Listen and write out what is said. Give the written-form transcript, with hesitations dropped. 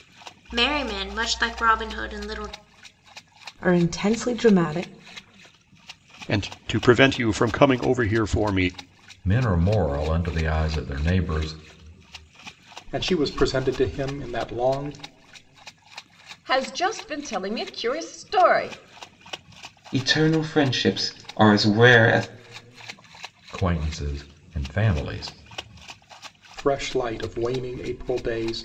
Merry men, much like Robin Hood and Little are intensely dramatic. And to prevent you from coming over here for me. Men are moral under the eyes of their neighbors. And she was presented to him in that long... has just been telling me a curious story. Eternal friendships are as rare as... acquaintances and families. Fresh light of waning April days.